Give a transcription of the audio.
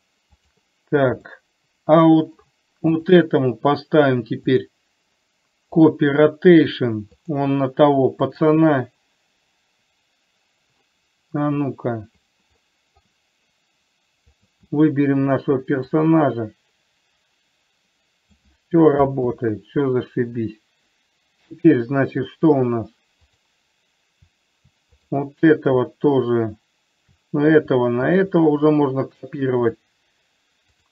Так, а вот этому поставим теперь copy rotation. Он на того пацана. А ну-ка. Выберем нашего персонажа. Все работает, все зашибись. Теперь, значит, что у нас? Вот этого тоже. На этого уже можно копировать.